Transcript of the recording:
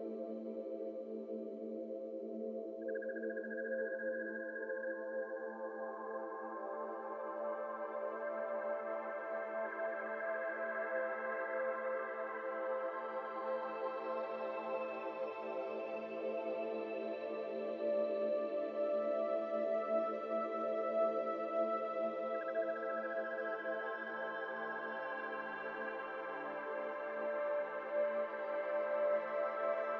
(no speech)